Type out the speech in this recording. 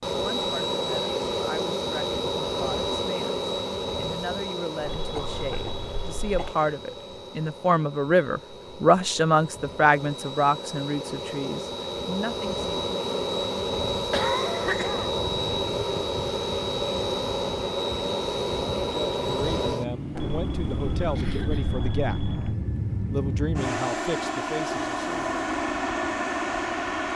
One part of the meadows where I was directed to a broad expanse. In another you were led into a shade, to see a part of it, in the form of a river, rush amongst the fragments of rocks and roots of trees. Nothing seemed went to the hotel to get ready for the gap, little dreaming how fixed the faces are.